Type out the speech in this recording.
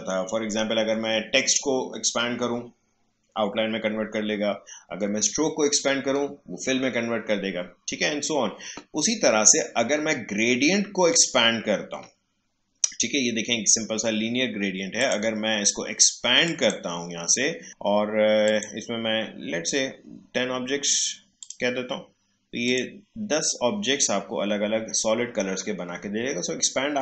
था। For example अगर मैं टेक्स्ट को एक्सपैंड करूं, आउटलाइन में कन्वर्ट कर लेगा, अगर मैं स्ट्रोक को एक्सपैंड करूं वो फिल में कन्वर्ट कर देगा, ठीक है, एंड सो ऑन। उसी तरह से अगर मैं ग्रेडियंट को एक्सपैंड करता हूं, ठीक है, ये देखें एक सिंपल सा लीनियर ग्रेडियंट है, अगर मैं इसको एक्सपैंड करता हूं यहां से और इसमें मैं लेट्स से 10 ऑब्जेक्ट्स कह देता हूं, तो ये 10 ऑब्जेक्ट्स आपको अलग अलग सॉलिड कलर्स के बना के दे देगा। सो एक्सपैंड